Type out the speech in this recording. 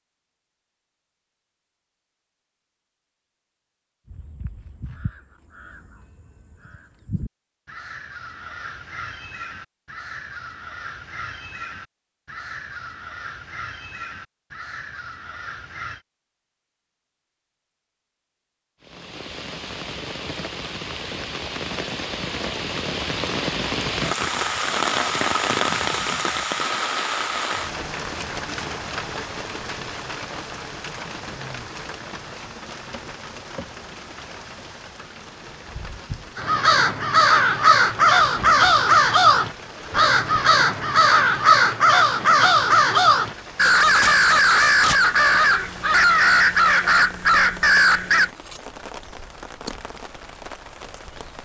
(no speech)